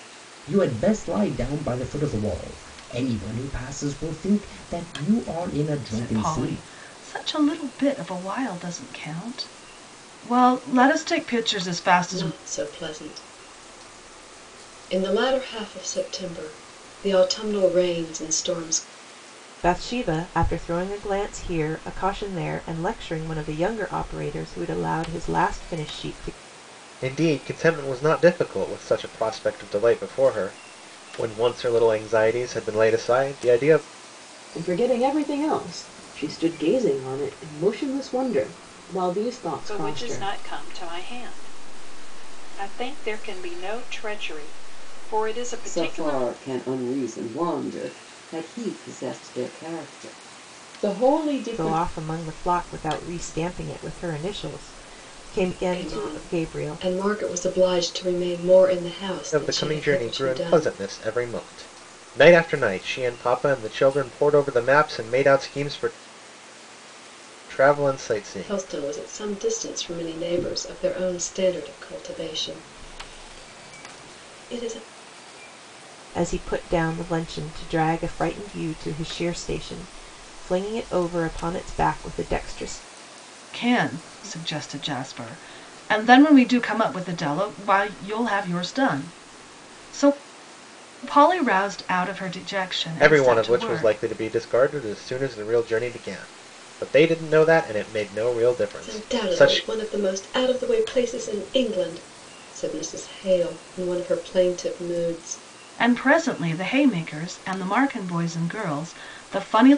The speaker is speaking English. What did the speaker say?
You had best lie down by the foot of the wall. Anyone who passes will think that you are in a drunken sleep. Such a little bit of a while doesn't count. Well, let us take pictures as fast as... Not so pleasant. In the latter half of September, the autumnal rains and storms... Bathsheba, after throwing a glance here, a caution there, and lecturing one of the younger operators who had allowed his last finished sheet to... Indeed, contentment was not difficult with such a prospect of delight before her. When once her little anxieties had been laid aside, the idea of... And forgetting everything else, she stood gazing on it in motionless wonder, while these thoughts crossed her. But which has not come to my hand. I think there can be no treachery, for it is a particular... So far can unreason wander, that he possessed their character. The wholly different... Go off among the flock without re-stamping it with her initials, came into Gabriel. And Margaret was obliged to remain more in the house. Of the coming journey grew in pleasantness every moment. Night after night, she and Papa and the children pored over the maps and made out schemes for travel and sightseeing. Helston was at some distance from any neighbors of their own standard of cultivation. It is a... As he put down the luncheon to drag a frightened ewe to his shear station, flinging it over upon its back with a dexterous... Can, suggested Jasper, and then when we do come up with Adela, why, you'll have yours done. So Polly roused out of her dejection, every one of which was likely to be discarded as soon as the real journey began. But they didn't know that, and it made no real difference. It's undoubtedly one of the most out-of-the-way places in England, said Mrs. Hale in one of her plaintive moods. And presently the haymakers and the Marken boys and girls, the funny